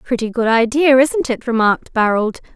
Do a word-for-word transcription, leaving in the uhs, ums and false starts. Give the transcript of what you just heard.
"Pretty good idea, isn't it?" remarked Barold.